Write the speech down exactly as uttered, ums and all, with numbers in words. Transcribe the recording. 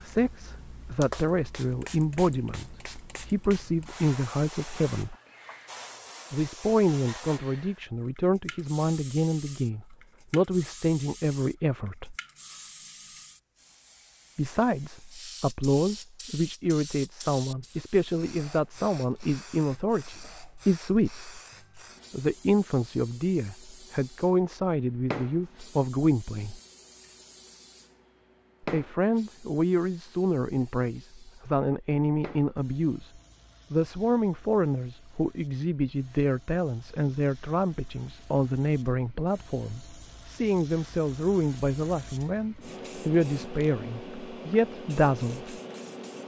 six. The terrestrial embodiment he perceived in the heights of heaven. This poignant contradiction returned to his mind again and again, notwithstanding every effort. Besides, applause, which irritates someone, especially if that someone is in authority, is sweet. The infancy of Dea had coincided with the youth of Gwynplaine. A friend wearies sooner in praise than an enemy in abuse. The swarming foreigners who exhibited their talents and their trumpetings on the neighboring platforms, seeing themselves ruined by the Laughing Man, were despairing, yet dazzled.